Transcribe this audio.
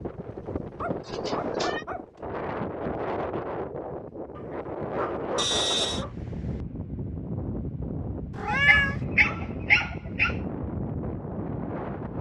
(no speech)